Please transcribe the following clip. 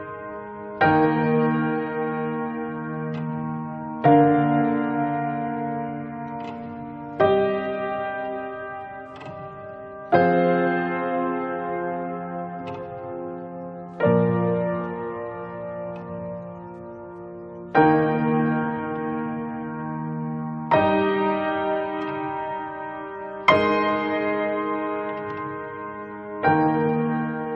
(no speech)